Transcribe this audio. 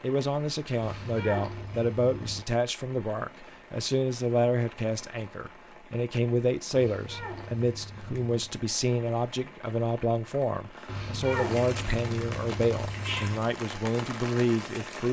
It was on this account, no doubt, that a boat was detached from the bark as soon as the latter had cast anchor, and it came with 8 sailors, amidst whom was to be seen an object of an oblong form, a sort of large pannier or bale. And Wright was willing to believe, if proved